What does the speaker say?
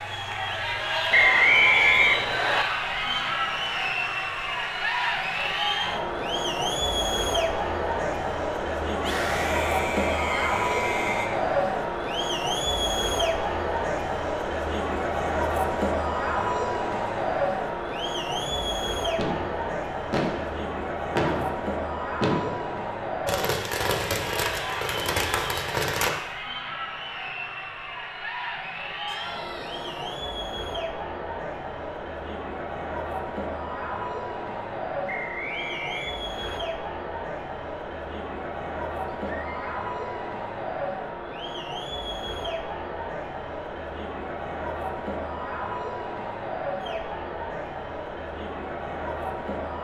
(no speech)